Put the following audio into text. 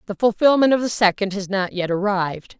The fulfillment of the second has not yet arrived.